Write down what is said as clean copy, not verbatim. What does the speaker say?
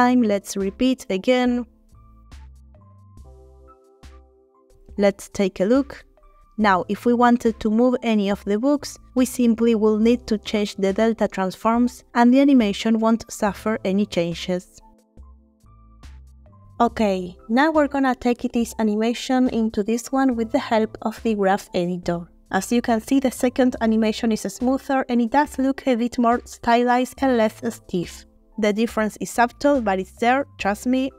time. Let's repeat again. Let's take a look. Now, if we wanted to move any of the books, we simply will need to change the delta transforms and the animation won't suffer any changes. Okay, now we're gonna take this animation into this one with the help of the graph editor. As you can see, the second animation is smoother and it does look a bit more stylized and less stiff. The difference is subtle, but it's there, trust me.